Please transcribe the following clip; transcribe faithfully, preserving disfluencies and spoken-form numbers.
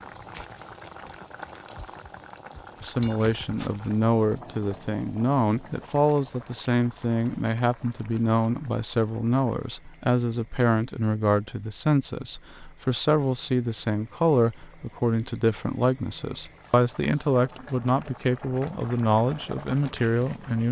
Assimilation of the knower to the thing known, it follows that the same thing may happen to be known by several knowers, as is apparent in regard to the senses, for several see the same color according to different likenesses. Otherwise, the intellect would not be capable of the knowledge of immaterial and